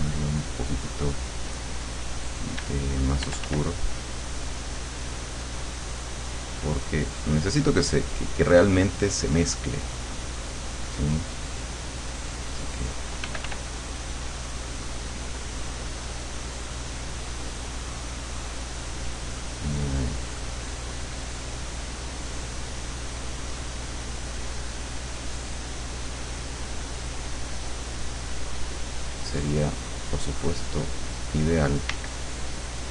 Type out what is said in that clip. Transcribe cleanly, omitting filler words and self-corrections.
un poquitito más oscuro, porque necesito que realmente se mezcle, ¿sí? Sería, por supuesto, ideal